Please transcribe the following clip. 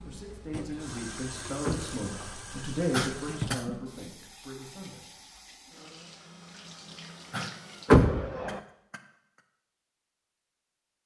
For 6 days in a week, there's spells of smoke. And today is the first star of the bank for the Sunday.